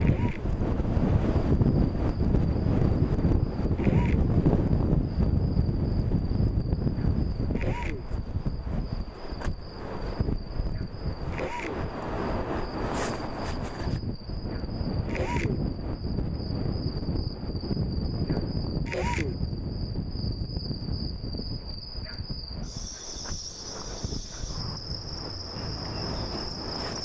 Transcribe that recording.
(no speech)